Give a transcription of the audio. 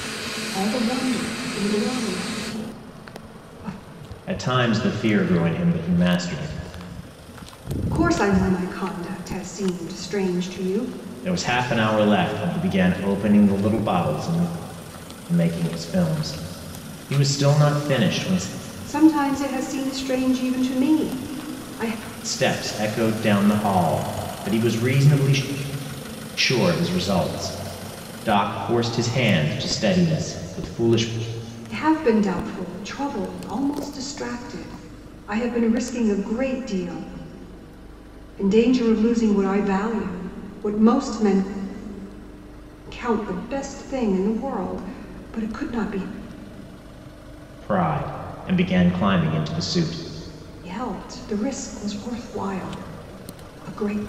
At times, the fear grew in him, but he mastered it. Of course I know my conduct has seemed strange to you. There was half an hour left when he began opening the little bottles and making his films. He was still not finished when... Sometimes it has seemed strange even to me. Steps echoed down the hall, but he was reasonably sure of his results. Doc forced his hand to steadiness with foolish... I have been doubtful, troubled, almost distracted. I have been risking a great deal. In danger of losing what I value, what most men count the best thing in the world, but it could not be. Pride, and began climbing into the suit. He helped. The risk was worthwhile. A great